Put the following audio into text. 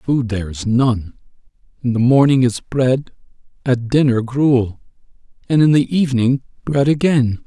Food there is none. In the morning is bread, at dinner gruel, and in the evening bread again.